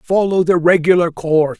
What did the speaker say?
follow the regular course.